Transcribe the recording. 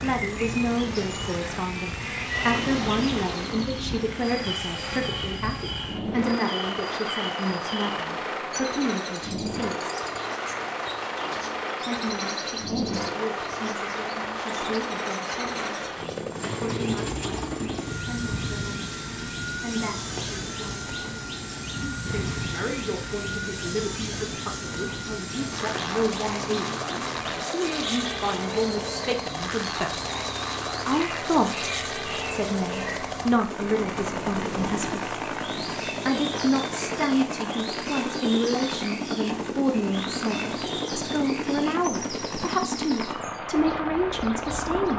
Letty was no good correspondent. After one letter in which she declared herself perfectly happy, and another in which she said almost nothing, her communication ceased. And now she only wished Mrs. Wharton should see her very shortly, for she must write to her to send her her letter, and that she was glad to do. "You think, Mary, you're going to take liberties with Puxleywood, while you've got no one over. The sooner you find you're mistaken, the better." "I thought," said Mary, not a little disappointed in her speech, "I did not stand to you quite in the relation of an ordinary servant, as home for an hour, perhaps 2, to make arrangements for staying